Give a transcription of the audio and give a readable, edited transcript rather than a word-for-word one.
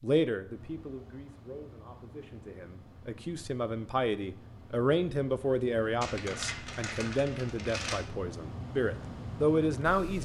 Later, the people of Greece rose in opposition to him, accused him of impiety, arraigned him before the Areopagus, and condemned him to death by poison, spirit. Though it is now easy